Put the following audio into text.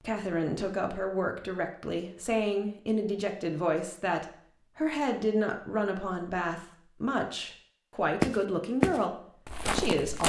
Catherine took up her work directly, saying in a dejected voice that her head did not run upon Bath much. Quite a good-looking girl. She is